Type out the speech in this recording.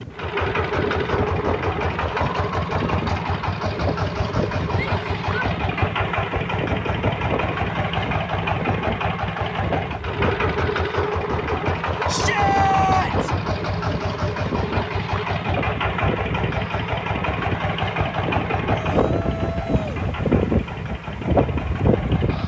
(no speech)